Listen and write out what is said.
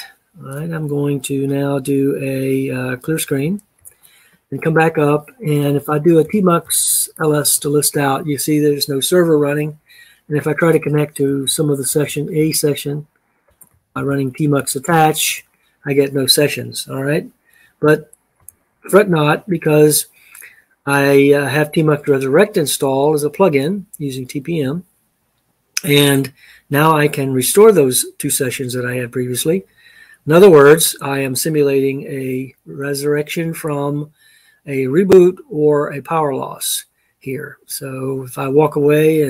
All right, I'm going to now do a clear screen and come back up. And if I do a tmux ls to list out, you see there's no server running. And if I try to connect to some of the session A session by running tmux attach, I get no sessions. All right, but fret not, because I have tmux resurrect installed as a plugin using TPM. And now I can restore those 2 sessions that I had previously. In other words, I am simulating a resurrection from a reboot or a power loss here. So if I walk away